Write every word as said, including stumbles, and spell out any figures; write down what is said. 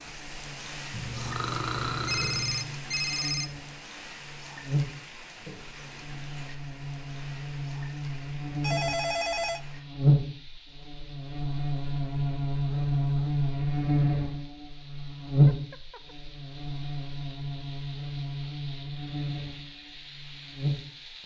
(no speech)